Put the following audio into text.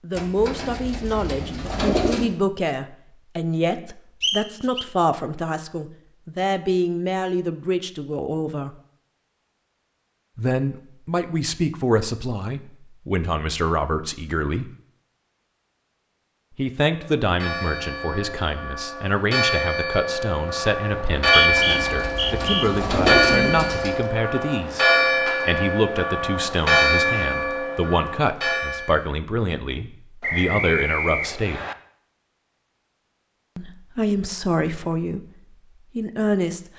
The most of his knowledge included Beaucaire, and yet that's not far from Tarascon, there being merely the bridge to go over. "Then might we speak for a supply?" went on Mr. Roberts eagerly. He thanked the diamond merchant for his kindness and arranged to have the cut stone set in a pin for Miss Nestor. "The Kimberley products are not to be compared to these." And he looked at the two stones in his hand, the one cut and sparkling brilliantly, the other in a rough state. "I am sorry for you. In earnest,